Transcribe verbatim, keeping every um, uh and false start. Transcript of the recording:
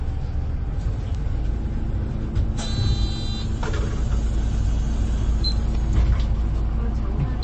(no speech)